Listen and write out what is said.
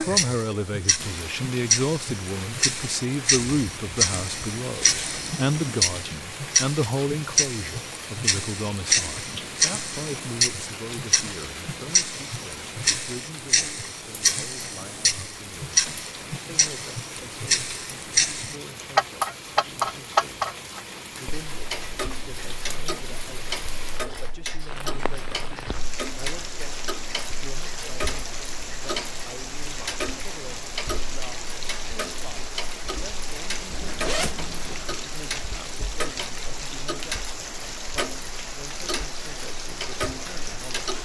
From her elevated position, the exhausted woman could perceive the roof of the house below, and the garden, and the whole enclosure of the little domicile. About 5 minutes ago this year, the first people the children's away during the whole light afternoon.